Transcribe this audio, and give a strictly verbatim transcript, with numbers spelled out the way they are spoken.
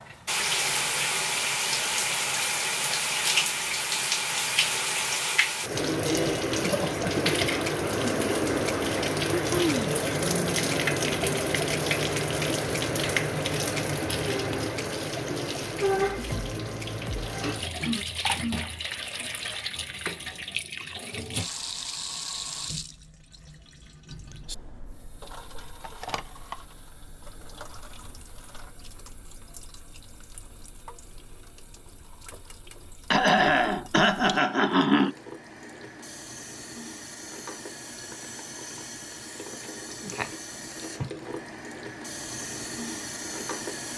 (no speech)